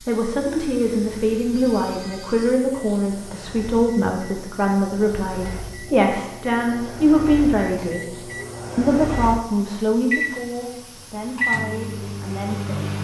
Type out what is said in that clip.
There were sudden tears in the fading blue eyes and a quiver in the corners of the sweet old mouth as the grandmother replied, "Yes, Dan, you have been very good." And then the clock moved slowly to 4, then 5, and then 6.